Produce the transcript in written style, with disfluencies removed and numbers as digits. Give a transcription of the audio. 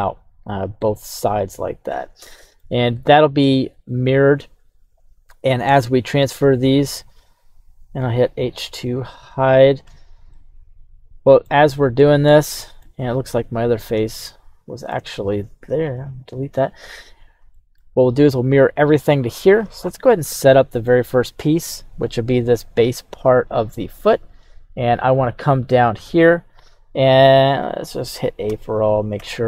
out both sides like that. And that'll be mirrored. And as we transfer these, and I hit H2 hide, well, as we're doing this, and it looks like my other face was actually there, delete that. What we'll do is we'll mirror everything to here. So let's go ahead and set up the very first piece, which will be this base part of the foot. And I want to come down here, and let's just hit A for all, make sure